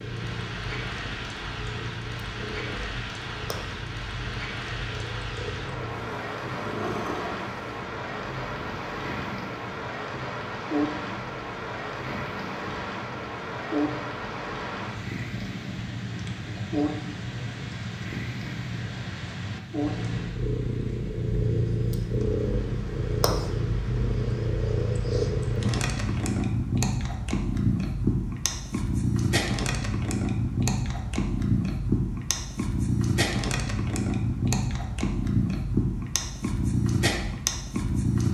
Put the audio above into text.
(no speech)